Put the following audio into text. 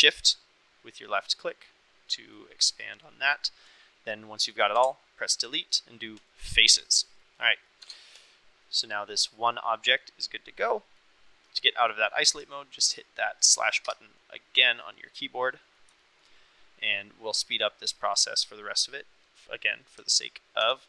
Shift with your left click to expand on that. Then once you've got it all, press delete and do faces. All right, so now this one object is good to go. To get out of that isolate mode, just hit that / button again on your keyboard, and we'll speed up this process for the rest of it, again, for the sake of